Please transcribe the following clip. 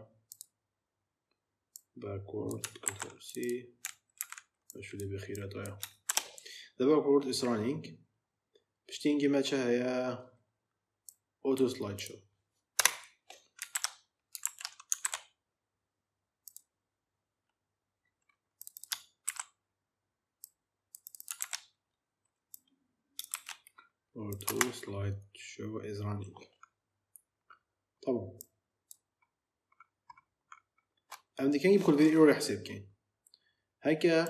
باكورد كنترول سي باش اللي بخيرات غير. The backward is running باش تنجي ماتشها هي auto slideshow. auto slideshow is running. طبعا عندي كاين كل فيديو راح يحسب كاين هكا